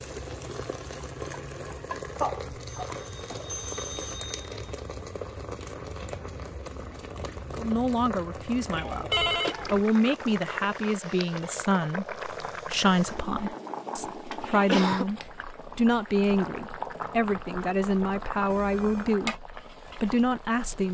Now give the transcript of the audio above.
Will no longer refuse my love, but will make me the happiest being the sun shines upon. Cried the moon, do not be angry. Everything that is in my power I will do, but do not ask the